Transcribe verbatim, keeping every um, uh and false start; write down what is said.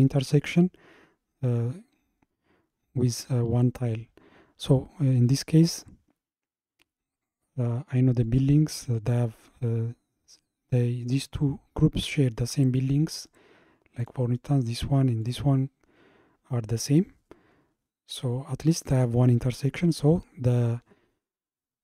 intersection uh, with uh, one tile. So uh, in this case, uh, I know the buildings uh, they have uh, they these two groups share the same buildings. Like for instance, this one and this one are the same. So at least I have one intersection. So the